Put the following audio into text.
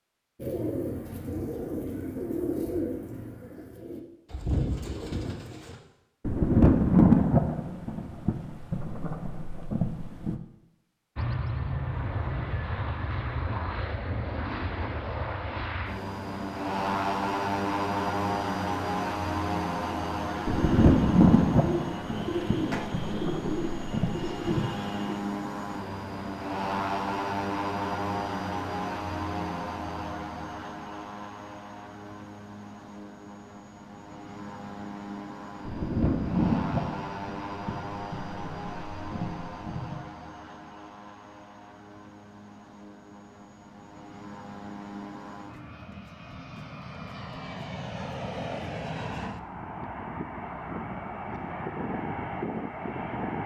(no speech)